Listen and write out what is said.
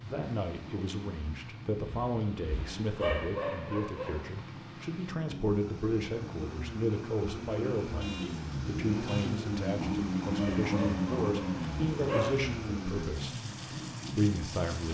That night, it was arranged that the following day, Smith Aldrich and Bertha Kircher should be transported to British headquarters near the coast by aeroplane, the 2 planes attached to the Expeditionary Force being requisitioned for the purpose. Reading a sigh of relief,